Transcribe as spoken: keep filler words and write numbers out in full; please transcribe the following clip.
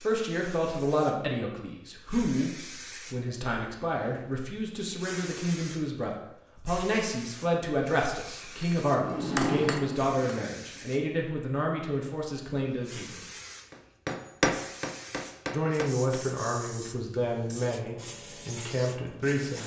First year fell to the lot of Eteocles, who, when his time expired, refused to surrender the kingdom to his brother. Polynices fled to Adrastus, king of Argos, who gave him his daughter in marriage, and aided him with an army to enforce his claim to the kingdom. Joining the Western army, which was then many, encamped at Thrace,